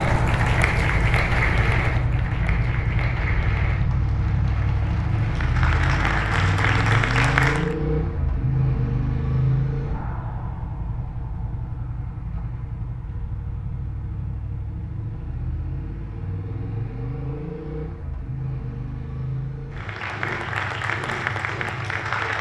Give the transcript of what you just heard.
(no speech)